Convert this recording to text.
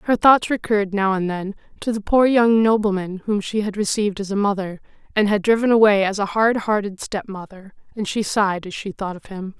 Her thoughts recurred now and then to the poor young nobleman whom she had received as a mother, and had driven away as a hard-hearted stepmother, and she sighed as she thought of him.